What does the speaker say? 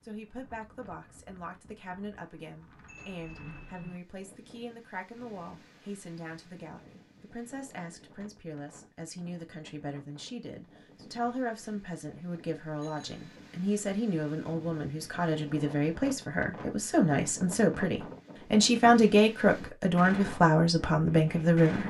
So he put back the box and locked the cabinet up again, and, having replaced the key in the crack in the wall, hastened down to the gallery. The princess asked Prince Peerless, as he knew the country better than she did, to tell her of some peasant who would give her a lodging, and he said he knew of an old woman whose cottage would be the very place for her. It was so nice and so pretty. And she found a gay crook adorned with flowers upon the bank of the river,